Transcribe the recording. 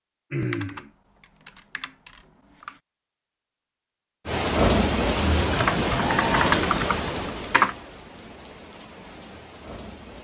(no speech)